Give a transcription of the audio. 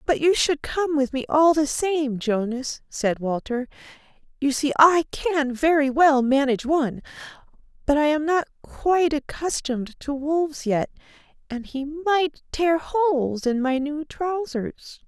"But you should come with me all the same, Jonas," said Walter. "You see, I can very well manage one, but I am not quite accustomed to wolves yet, and he might tear holes in my new trousers."